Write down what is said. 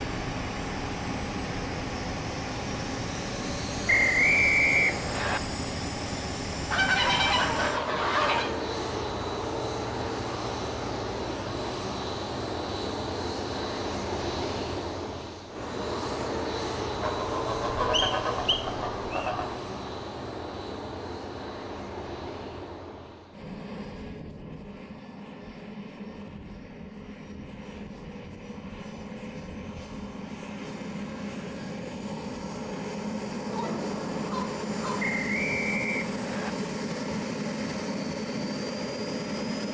(no speech)